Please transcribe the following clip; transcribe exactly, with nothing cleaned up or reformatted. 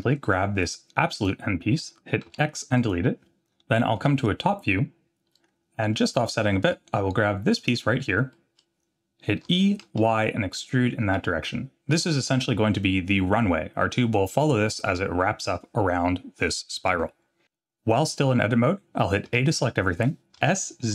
simply grab this absolute end piece, hit X and delete it. Then I'll come to a top view, and just offsetting a bit, I will grab this piece right here, hit E, Y, and extrude in that direction. This is essentially going to be the runway. Our tube will follow this as it wraps up around this spiral. While still in edit mode, I'll hit A to select everything, S,